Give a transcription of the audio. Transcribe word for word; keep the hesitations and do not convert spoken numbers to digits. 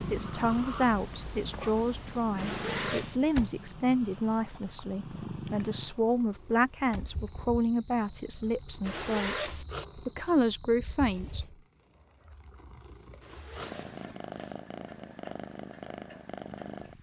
Its tongue was out, its jaws dry, its limbs extended lifelessly, and a swarm of black ants were crawling about its lips and throat. The colours grew faint.